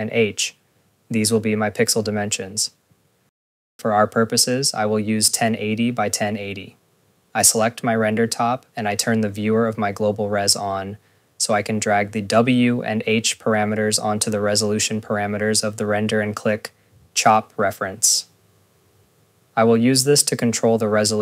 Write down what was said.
and h. These will be my pixel dimensions. For our purposes, I will use 1080 by 1080. I select my render top and I turn the viewer of my global res on so I can drag the W and H parameters onto the resolution parameters of the render and click Chop Reference. I will use this to control the resolution